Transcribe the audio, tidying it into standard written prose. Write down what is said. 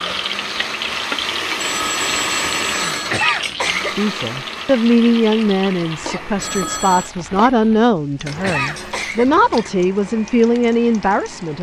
The meaning young men in sequestered spots was not unknown to her. The novelty was in feeling any embarrassment